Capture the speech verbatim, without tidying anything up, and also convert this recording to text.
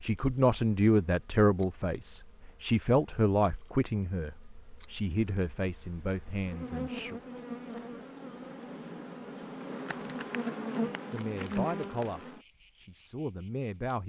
She could not endure that terrible face. She felt her life quitting her. She hid her face in both hands and shook. The mare by the collar. She saw the mare bow